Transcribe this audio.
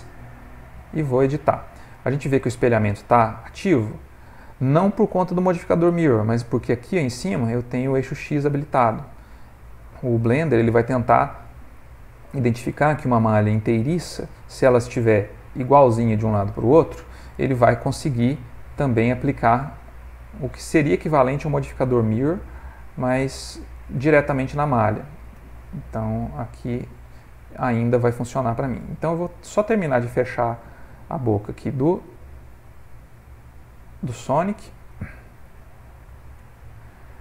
e vou editar. A gente vê que o espelhamento está ativo, não por conta do modificador Mirror, mas porque aqui em cima eu tenho o eixo X habilitado. O Blender ele vai tentar identificar que uma malha inteiriça, se ela estiver igualzinha de um lado para o outro, ele vai conseguir também aplicar o que seria equivalente ao modificador Mirror, mas diretamente na malha. Então aqui ainda vai funcionar para mim. Então eu vou só terminar de fechar a boca aqui do Sonic.